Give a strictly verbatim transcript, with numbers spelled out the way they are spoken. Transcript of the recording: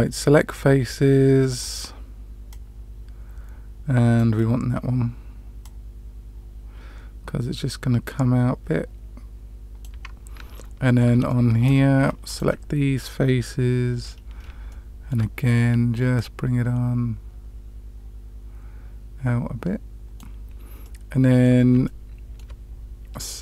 Right, select faces, and we want that one because it's just going to come out a bit. And then on here, select these faces, and again just bring it on out a bit, and then